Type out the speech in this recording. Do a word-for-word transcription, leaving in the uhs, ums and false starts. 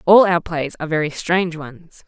All our plays are very strange ones.